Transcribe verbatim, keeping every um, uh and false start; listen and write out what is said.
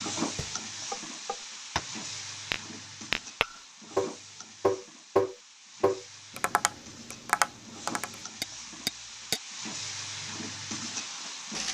(no speech)